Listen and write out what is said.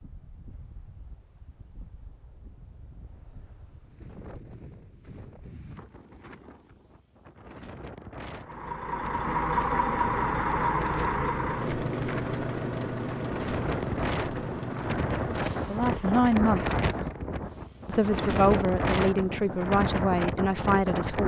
For the last 9 months of his revolver at the leading trooper right away, and I fired at his horse.